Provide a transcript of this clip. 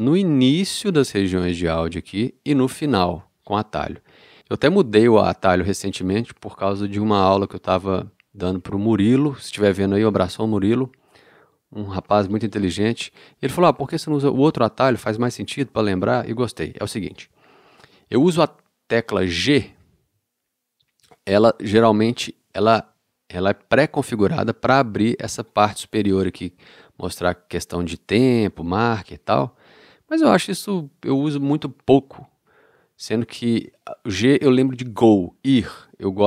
no início das regiões de áudio aqui e no final, com atalho. Eu até mudei o atalho recentemente por causa de uma aula que eu estava dando para o Murilo. Se estiver vendo aí, um abração ao Murilo, um rapaz muito inteligente. Ele falou, por que você não usa o outro atalho? Faz mais sentido para lembrar? E gostei. É o seguinte, eu uso a tecla G, ela geralmente ela é pré-configurada para abrir essa parte superior aqui, mostrar questão de tempo, marca e tal. Mas eu acho isso, eu uso muito pouco, sendo que G eu lembro de go, ir, eu gosto